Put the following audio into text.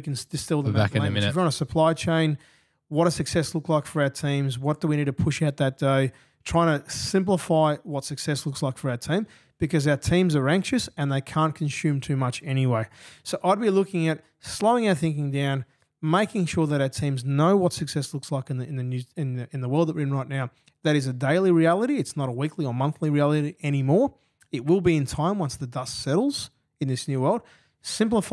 can distill them back in a minute. If you're on a supply chain, what does success look like for our teams? What do we need to push out that day? Trying to simplify what success looks like for our team, because our teams are anxious and they can't consume too much anyway. So I'd be looking at slowing our thinking down, making sure that our teams know what success looks like in the world that we're in right now. That is a daily reality. It's not a weekly or monthly reality anymore. It will be in time once the dust settles in this new world. Simplify